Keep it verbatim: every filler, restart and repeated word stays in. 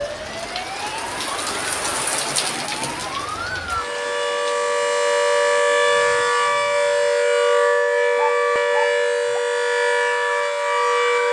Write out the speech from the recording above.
(no speech)